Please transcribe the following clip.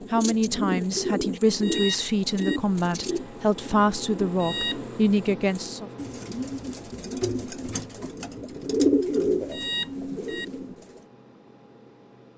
How many times had he risen to his feet in the combat, held fast to the rock, leaning against soft.